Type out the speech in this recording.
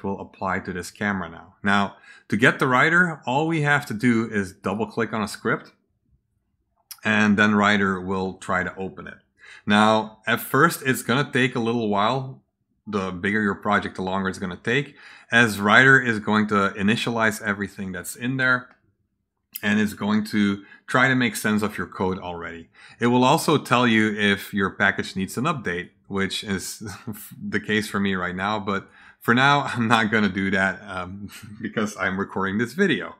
will apply to this camera now. Now, to get the writer, all we have to do is double click on a script, and then writer will try to open it. Now, at first, it's going to take a little while. The bigger your project, the longer it's going to take, as writer is going to initialize everything that's in there, and it's going to try to make sense of your code already. It will also tell you if your package needs an update, which is the case for me right now, but for now, I'm not going to do that because I'm recording this video.